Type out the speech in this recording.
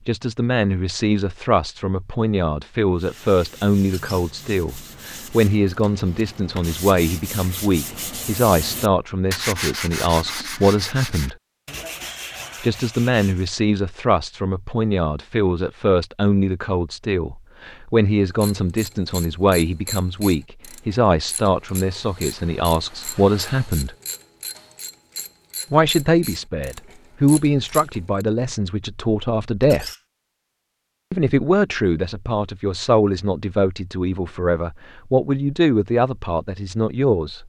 just as the man who receives a thrust from a poignard feels at first only the cold steel. When he has gone some distance on his way, he becomes weak. His eyes start from their sockets and he asks, "What has happened?" Just as the man who receives a thrust from a poignard feels at first only the cold steel. When he has gone some distance on his way, he becomes weak. His eyes start from their sockets and he asks, "What has happened?" Why should they be spared? Who will be instructed by the lessons which are taught after death? Even if it were true that a part of your soul is not devoted to evil forever, what will you do with the other part that is not yours?